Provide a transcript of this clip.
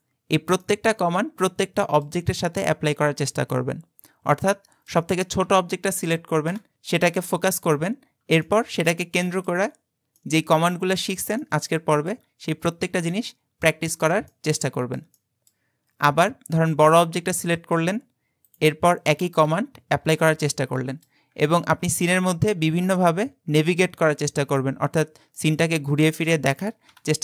এই প্রত্যেকটা কমান্ড প্রত্যেকটা অবজেক্টের সাথে অ্যাপ্লাই করার চেষ্টা করবেন। অর্থাৎ সবথেকে ছোট অবজেক্টটা সিলেক্ট করবেন, সেটাকে ফোকাস করবেন, এরপর সেটাকে কেন্দ্র করে যেই কমান্ডগুলো শিখছেন আজকের পর্বে সেই প্রত্যেকটা জিনিস প্র্যাকটিস করার চেষ্টা করবেন। আবার ধরেন বড় অবজেক্টটা সিলেক্ট করলেন, এরপর একই কমান্ড অ্যাপ্লাই করার চেষ্টা করলেন এবং আপনি সিনের মধ্যে বিভিন্নভাবে নেভিগেট করার চেষ্টা করবেন, অর্থাৎ সিনটাকে ঘুরিয়ে ফিরিয়ে দেখার চেষ্টা